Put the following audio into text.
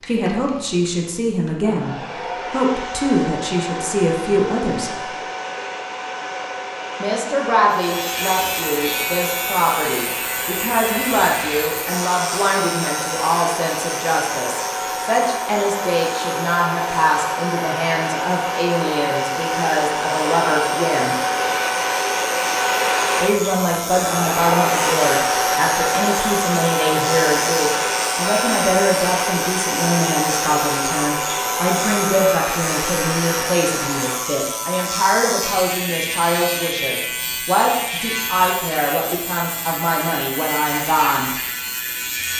She had hoped she should see him again, hoped too that she should see a few others. Mr. Bradley left you this property because he loved you and love blinded him to all sense of justice. Such an estate should not have passed into the hands of aliens because of a lover's whim. They run like bugs on the bottom of the board. After any piece of money they hear or do, I reckon I better adopt some decent women on this property town. I'd bring goods up here and put them in your place if you were fit. I am tired of opposing this child's wishes. What do I care what becomes of my money when I'm gone?